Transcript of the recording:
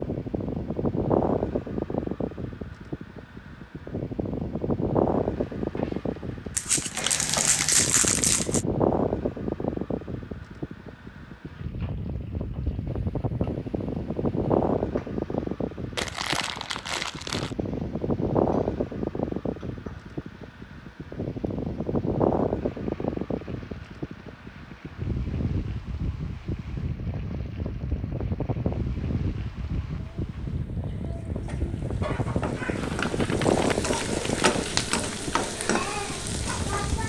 (no speech)